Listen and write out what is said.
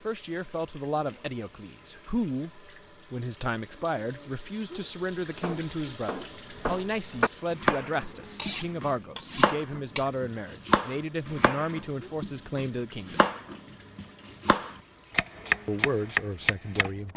First year fell to the lot of Eteocles, who, when his time expired, refused to surrender the kingdom to his brother. Polynices fled to Adrastus, king of Argos, who gave him his daughter in marriage, and aided him with an army to enforce his claim to the kingdom. Words are of secondary importance.